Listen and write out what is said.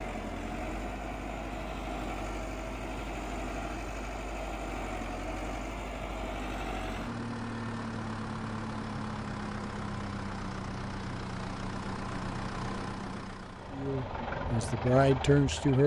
As the bride turns to her